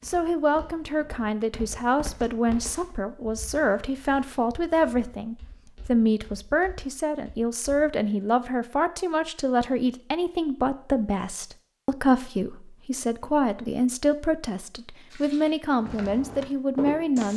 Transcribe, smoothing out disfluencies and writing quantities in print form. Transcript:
So he welcomed her kindly to his house, but when supper was served, he found fault with everything. The meat was burnt, he said, and ill-served, and he loved her far too much to let her eat anything but the best. "I'll cuff you," he said quietly, and still protested, with many compliments, that he would marry none